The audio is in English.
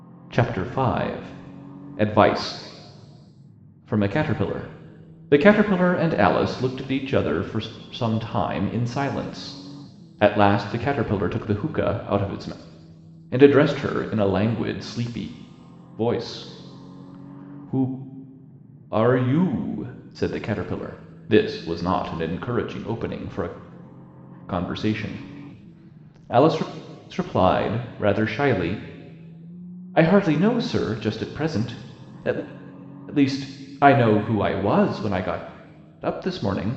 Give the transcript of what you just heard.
Chapter 5 Advice From a Caterpillar. The Caterpillar and Alice looked at each other for some time in silence. At last the Caterpillar took the hookah out of its mouth, and addressed her in a languid, sleepy voice. "Who are you?" said the Caterpillar. This was not an encouraging opening for a conversation. Alice replied, rather shyly, "I hardly know, sir, just at present. At least, I know who I was when I got up this morning.